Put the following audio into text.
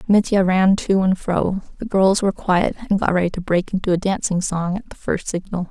Mitya ran to and fro. The girls were quiet and got ready to break into a dancing song at the first signal.